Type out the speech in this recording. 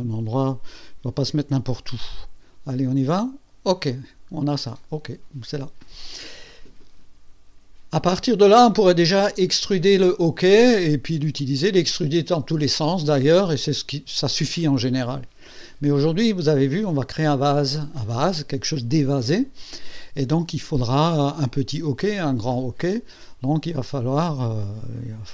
un endroit, on ne va pas se mettre n'importe où. Allez, on y va. Ok, on a ça. Ok, c'est là. À partir de là, on pourrait déjà extruder le OK et puis l'utiliser, l'extruder dans tous les sens d'ailleurs, et c'est ça suffit en général. Mais aujourd'hui, vous avez vu, on va créer un vase, quelque chose d'évasé, et donc il faudra un petit OK, un grand OK, donc il va falloir